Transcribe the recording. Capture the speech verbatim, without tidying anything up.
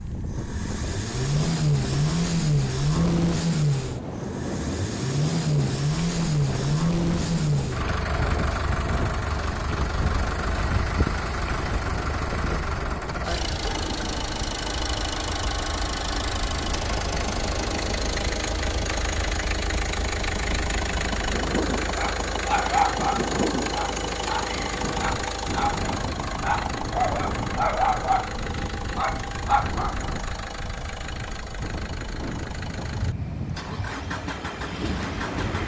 (no speech)